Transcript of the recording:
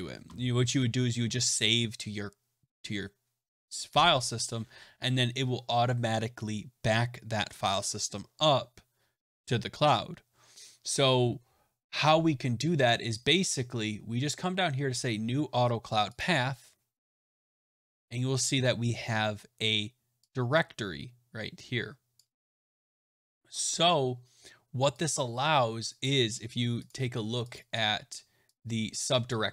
it. What you would do is you would just save to your file system, and then it will automatically back that file system up to the cloud. So how we can do that is basically we just come down here to say new auto cloud path, and you will see that we have a directory right here. So what this allows is, if you take a look at the subdirectory